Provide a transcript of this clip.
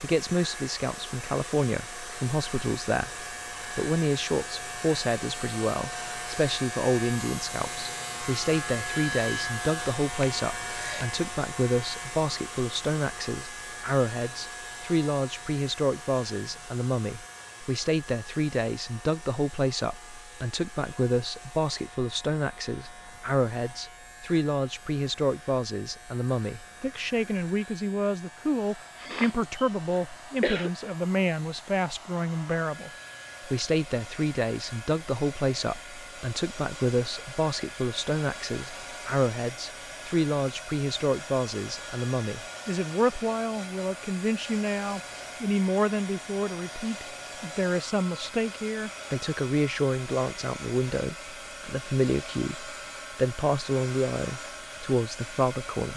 He gets most of his scalps from California, from hospitals there, but when he is short, horsehair does pretty well, especially for old Indian scalps. We stayed there 3 days and dug the whole place up, and took back with us a basket full of stone axes, arrowheads, 3 large prehistoric vases, and the mummy. We stayed there 3 days and dug the whole place up, and took back with us a basket full of stone axes, arrowheads, 3 large prehistoric vases, and the mummy. Thick, shaken, and weak as he was, the cool, imperturbable impudence of the man was fast growing unbearable. We stayed there 3 days and dug the whole place up, and took back with us a basket full of stone axes, arrowheads, 3 large prehistoric vases, and the mummy. Is it worthwhile? Will it convince you now, any more than before, to repeat that there is some mistake here? They took a reassuring glance out the window at the familiar cube, then passed along the aisle towards the farther corner.